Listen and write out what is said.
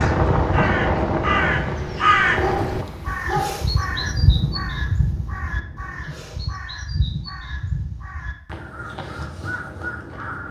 (no speech)